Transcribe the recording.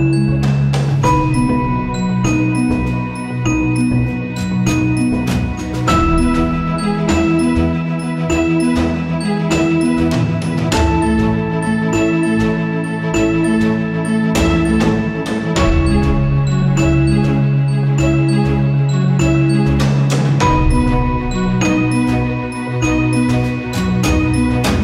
(no speech)